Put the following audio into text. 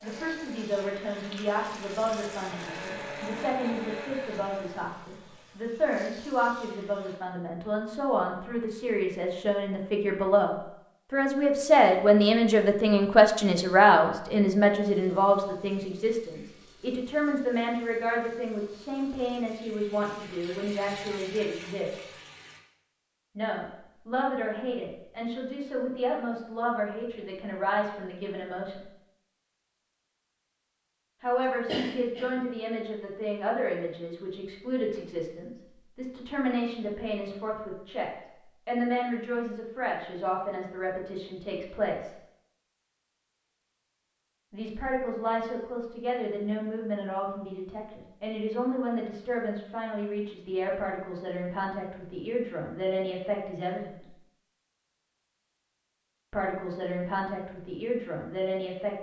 The first of these overtones is the octave above the fundamental. The second is the fifth above this octave. The third, 2 octaves above the fundamental, and so on through the series as shown in the figure below. For as we have said, when the image of the thing in question is aroused, inasmuch as it involves the thing's existence, it determines the man to regard the thing with the same pain as he was wont to do when it actually did exist. No, love it or hate it, and shall do so with the utmost love or hatred that can arise from the given emotion. However, since he has joined to the image of the thing other images which exclude its existence, this determination to pain is forthwith checked, and the man rejoices afresh as often as the repetition takes place. These particles lie so close together that no movement at all can be detected, and it is only when the disturbance finally reaches the air particles that are in contact with the eardrum that any effect is evident.